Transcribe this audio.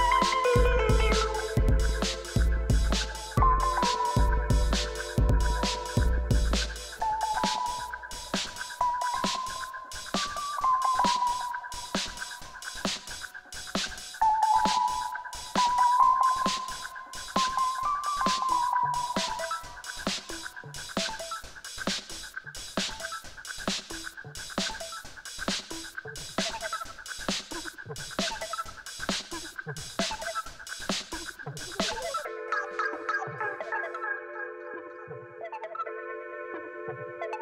(no speech)